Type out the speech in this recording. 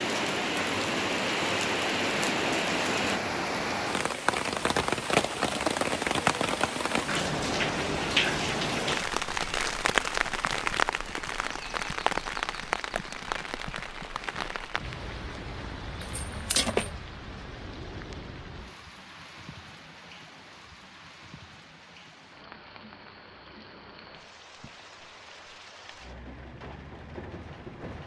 (no speech)